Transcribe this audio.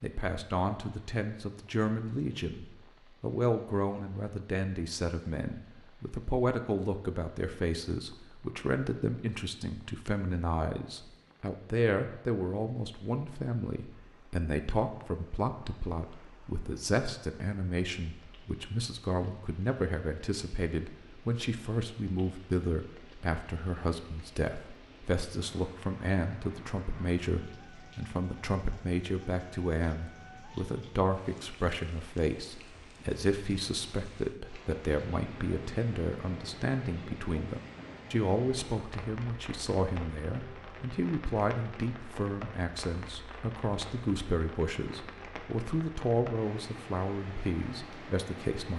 They passed on to the tents of the German Legion, a well-grown and rather dandy set of men, with a poetical look about their faces which rendered them interesting to feminine eyes. Out there were almost one family, and they talked from plot to plot with a zest and animation which Mrs. Garland could never have anticipated when she first removed thither after her husband's death. Festus looked from Anne to the trumpet major, and from the trumpet major back to Anne, with a dark expression of face, as if he suspected that there might be a tender understanding between them. She always spoke to him when she saw him there, and he replied in deep, firm accents across the gooseberry bushes, or through the tall rows of flowering peas, as the case might